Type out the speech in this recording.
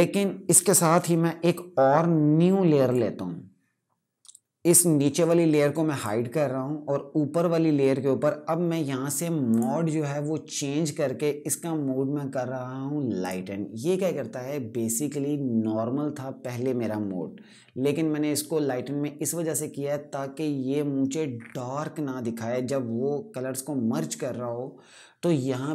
लेकिन इसके साथ ही मैं एक और न्यू लेयर लेता हूँ। इस नीचे वाली लेयर को मैं हाइड कर रहा हूँ और ऊपर वाली लेयर के ऊपर अब मैं यहाँ से मोड जो है वो चेंज करके इसका मोड मैं कर रहा हूँ लाइटन। ये क्या करता है, बेसिकली नॉर्मल था पहले मेरा मोड, लेकिन मैंने इसको लाइटन में इस वजह से किया है ताकि ये मुझे डार्क ना दिखाए। जब वो कलर्स को मर्ज कर रहा हो तो यहाँ